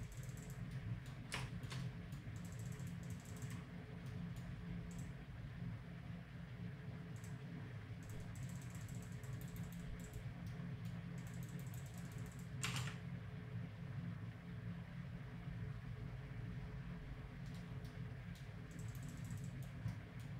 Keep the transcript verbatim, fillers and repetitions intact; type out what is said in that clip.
(no speech)